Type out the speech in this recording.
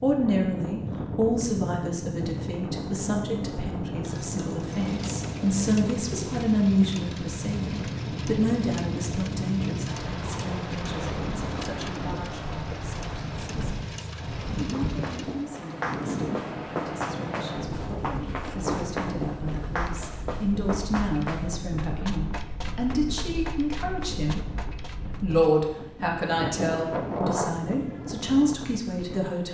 Ordinarily, all survivors of a defeat were subject to penalties of civil offence, and so this was quite an unusual proceeding, but no doubt it was not dangerous to take extreme measures against such a large number of substances. Relations with Holland, as first hinted at by the police, endorsed now by his friend Papillon. And did she encourage him? Lord, how can I tell? Decided, so Charles took his way to the hotel